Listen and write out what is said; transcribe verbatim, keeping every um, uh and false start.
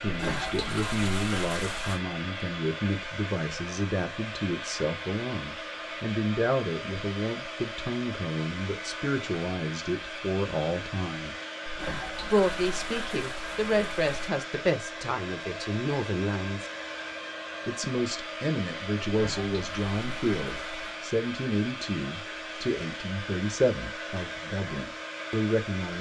Image get reviewing a lot of harmonic and rhythmic devices adapted to itself alone, and endowed it with a warmth of tone coloring that spiritualized it for all time. Broadly speaking, the redbreast has the best time of it in northern lands. Its most eminent virtuoso was John Field, seventeen eighty-two to eighteen thirty-seven, of Dublin, recognized